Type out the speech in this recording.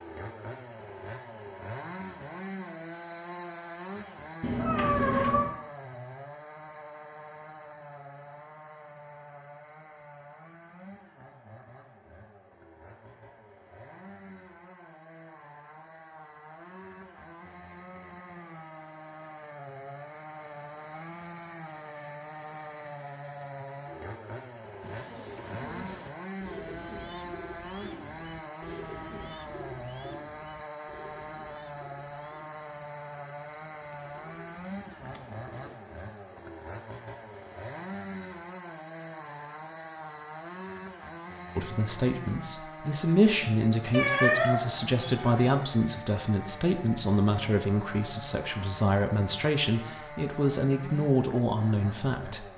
Their statements. This omission indicates that, as is suggested by the absence of definite statements on the matter of increase of sexual desire at menstruation, it was an ignored or unknown fact.